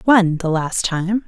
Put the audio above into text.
When the last time?